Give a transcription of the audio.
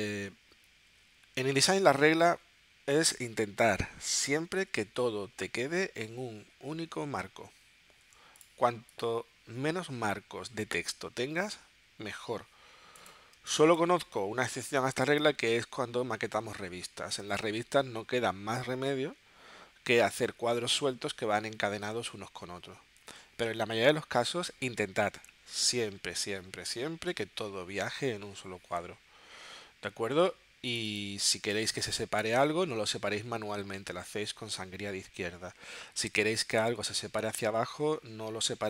En InDesign la regla es intentar siempre que todo te quede en un único marco. Cuanto menos marcos de texto tengas, mejor. Solo conozco una excepción a esta regla, que es cuando maquetamos revistas. En las revistas no queda más remedio que hacer cuadros sueltos que van encadenados unos con otros. Pero en la mayoría de los casos, intentad siempre que todo viaje en un solo cuadro. ¿De acuerdo? Y si queréis que se separe algo, no lo separéis manualmente, lo hacéis con sangría de izquierda. Si queréis que algo se separe hacia abajo, no lo separéis